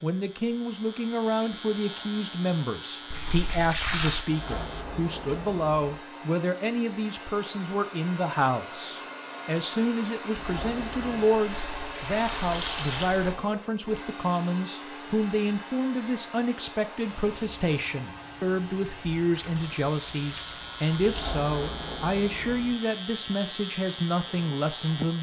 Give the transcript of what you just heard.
When the king was looking around for the accused members, he asked the speaker, who stood below, whether any of these persons were in the house. As soon as it was presented to the lords, that house desired a conference with the commons, whom they informed of this unexpected protestation, disturbed with fears and jealousies, and if so, I assure you that this message has nothing lessened them